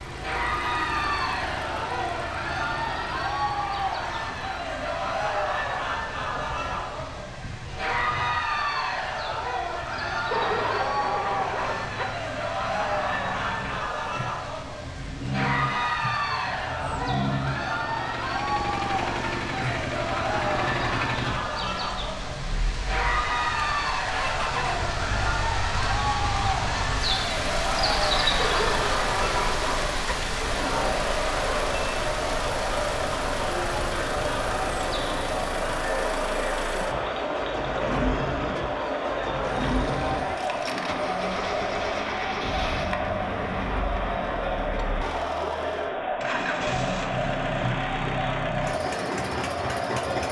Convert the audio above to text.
(no speech)